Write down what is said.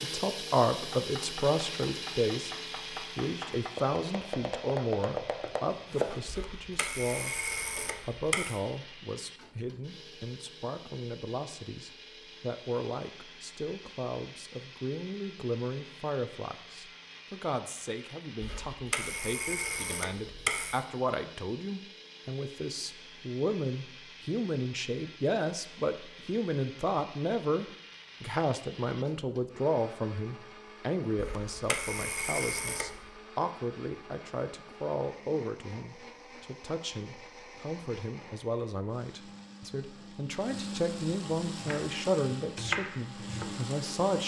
The top arc of its prostrate base reached 1,000 feet or more up. The precipitous wall above it all was hidden in sparkling nebulosities that were like still clouds of greenly glimmering fireflies. For God's sake, have you been talking to the papers? He demanded. After what I told you? And with this woman, human in shape, yes, but human in thought, never. Aghast at my mental withdrawal from him, angry at myself for my callousness, awkwardly I tried to crawl over to him, to touch him, comfort him as well as I might, and tried to check the involuntary shuddering that shook me as I saw it